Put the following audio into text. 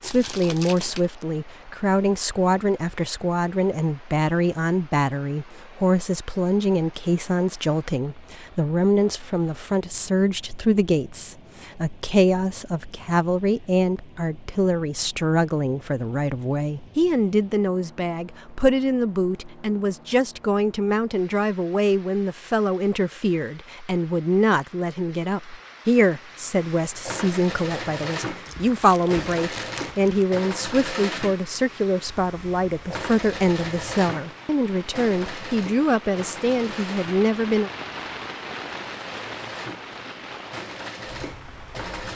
Swiftly and more swiftly, crowding squadron after squadron and battery on battery, horses plunging and caissons jolting, the remnants from the front surged through the gates, a chaos of cavalry and artillery struggling for the right of way. He undid the nose bag, put it in the boot, and was just going to mount and drive away when the fellow interfered and would not let him get up. "Here," said West, seizing Colette by the wrist. "You follow me, Braith." And he ran swiftly toward a circular spot of light at the further end of the cellar. When he returned, he drew up at a stand he had never been